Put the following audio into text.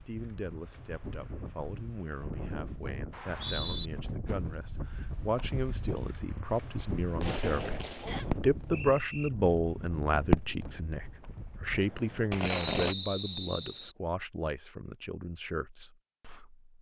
Stephen Dedalus stepped up, followed him warily halfway, and sat down on the edge of the gunrest, watching him still as he propped his mirror on the parapet, dipped the brush in the bowl, and lathered cheeks and neck, her shapely fingernails redded by the blood of squashed lice from the children's shirts.